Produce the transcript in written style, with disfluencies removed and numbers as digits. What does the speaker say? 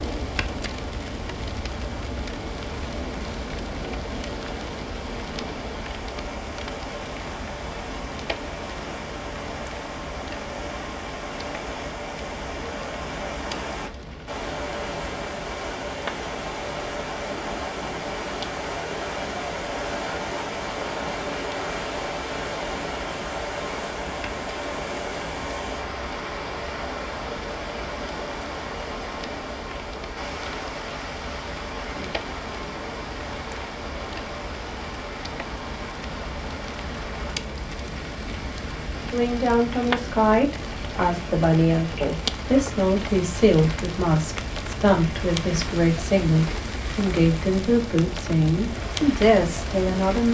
Coming down from the sky? Asked the bunny uncle. This note he sealed with musk, stamped with his great signet, and gave to Little Boots, saying, "Who dares steal another